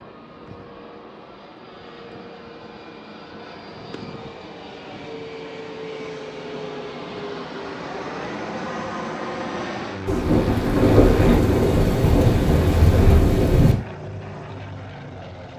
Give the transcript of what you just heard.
(no speech)